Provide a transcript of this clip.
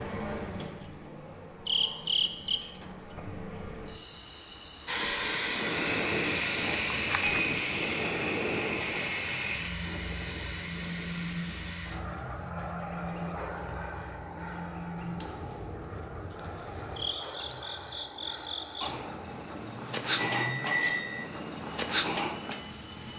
(no speech)